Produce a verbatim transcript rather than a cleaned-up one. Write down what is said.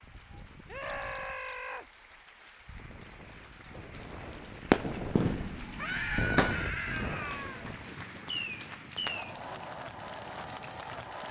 (no speech)